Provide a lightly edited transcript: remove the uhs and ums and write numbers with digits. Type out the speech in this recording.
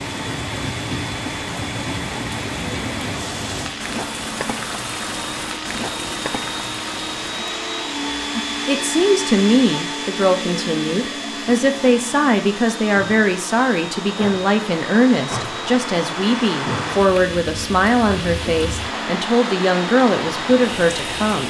It seems to me, the girl continued, as if they sigh because they are very sorry to begin life in earnest, just as we be, forward with a smile on her face, and told the young girl it was good of her to come.